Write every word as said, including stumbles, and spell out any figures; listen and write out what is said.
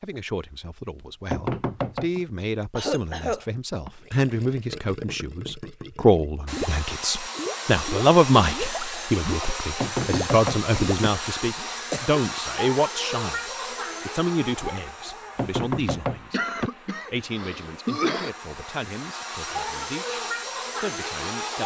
Having assured himself that all was well, Steve made up a similar nest for himself, and removing his coat and shoes, crawled under the blankets. "Now, for the love of Mike," he went on quickly, as his godson opened his mouth to speak, "don't say what's shy. It's something you do to eggs, but it's on these lines. eighteen regiments infantry at four battalions, four companies each. Third battalion,